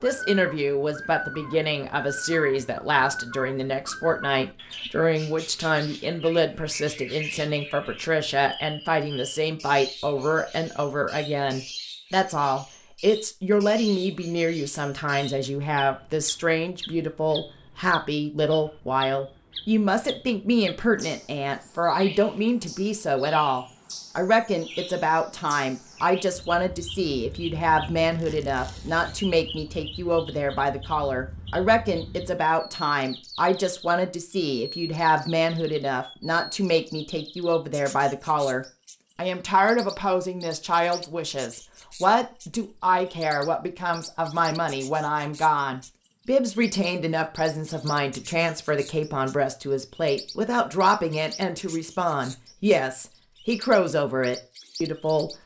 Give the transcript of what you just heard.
This interview was but the beginning of a series that lasted during the next fortnight, during which time the invalid persisted in sending for Patricia and fighting the same fight over and over again. That's all. It's you're letting me be near you sometimes as you have this strange, beautiful, happy little while. You mustn't think me impertinent, Aunt, for I don't mean to be so at all. I reckon it's about time. I just wanted to see if you'd have manhood enough not to make me take you over there by the collar. I reckon it's about time. I just wanted to see if you'd have manhood enough not to make me take you over there by the collar. I am tired of opposing this child's wishes. What do I care what becomes of my money when I'm gone? Bibbs retained enough presence of mind to transfer the capon breast to his plate without dropping it and to respond, yes, he crows over it. Beautiful,